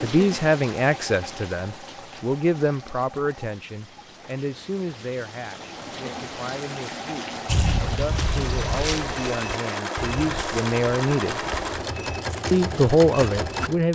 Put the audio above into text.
The bees having access to them will give them proper attention, and as soon as they are hatched will supply them with food, and thus they will always be on hand for use when they are needed. The whole of it would have